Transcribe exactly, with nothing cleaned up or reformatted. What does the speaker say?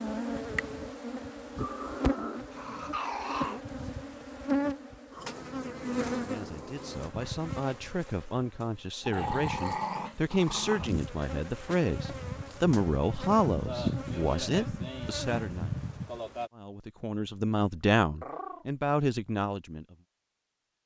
As I did so, by some odd trick of unconscious cerebration, there came surging into my head the phrase, the Moreau Hollows. Was it? The Saturday night, smiled with the corners of the mouth down, and bowed his acknowledgement of